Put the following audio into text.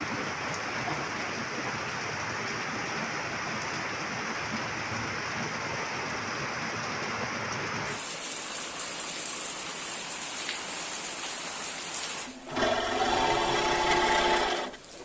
(no speech)